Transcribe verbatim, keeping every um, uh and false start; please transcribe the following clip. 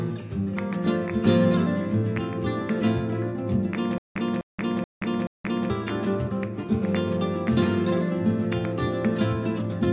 (no speech)